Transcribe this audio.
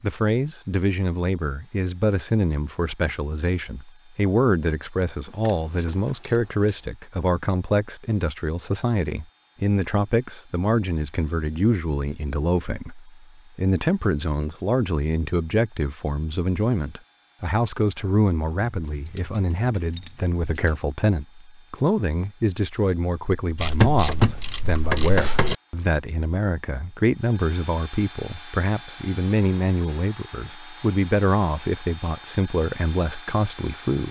The phrase division of labor is but a synonym for specialization, a word that expresses all that is most characteristic of our complex industrial society. In the tropics, the margin is converted usually into loafing. In the temperate zones, largely into objective forms of enjoyment. A house goes to ruin more rapidly if uninhabited than with a careful tenant. Clothing is destroyed more quickly by moths than by wear. That in America, great numbers of our people, perhaps even many manual laborers, would be better off if they bought simpler and less costly food.